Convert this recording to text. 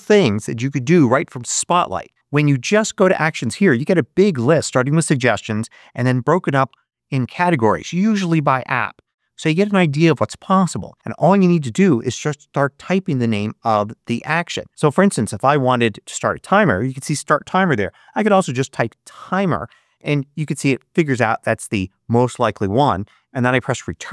things that you could do right from Spotlight. When you just go to Actions here, you get a big list starting with suggestions and then broken up in categories, usually by app. So you get an idea of what's possible. And all you need to do is just start typing the name of the action. So for instance, if I wanted to start a timer, you can see Start Timer there. I could also just type timer and you can see it figures out that's the most likely one. And then I press return.